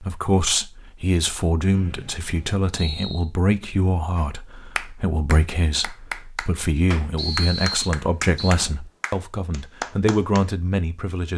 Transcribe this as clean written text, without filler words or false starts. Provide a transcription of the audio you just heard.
Of course, he is foredoomed to futility. It will break your heart. It will break his. But for you, it will be an excellent object lesson. Self-governed, and they were granted many privileges.